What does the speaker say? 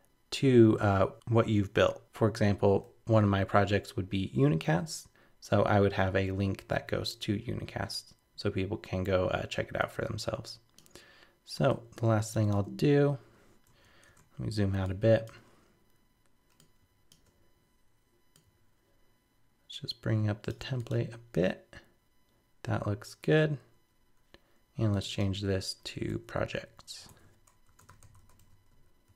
to what you've built. For example, one of my projects would be Unicast. So I would have a link that goes to Unicast so people can go check it out for themselves. So the last thing I'll do, let me zoom out a bit. Let's just bring up the template a bit. That looks good. And let's change this to projects.